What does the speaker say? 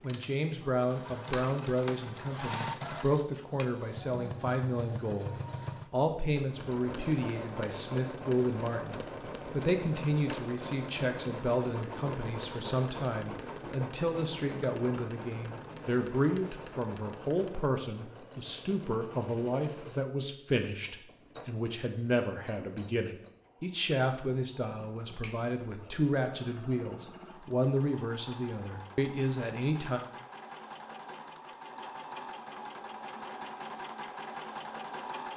when James Brown of Brown Brothers and Company broke the corner by selling $5 million gold. All payments were repudiated by Smith, Gould and Martin, but they continued to receive checks at Belden and Companies for some time until the street got wind of the game. There breathed from her whole person the stupor of a life that was finished and which had never had a beginning. Each shaft with its dial was provided with 2 ratcheted wheels, one the reverse of the other. It is at any time